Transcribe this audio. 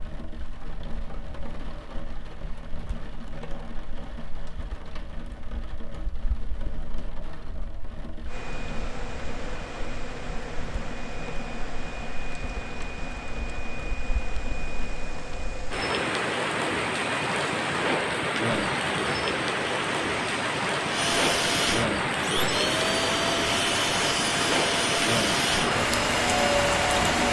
(no speech)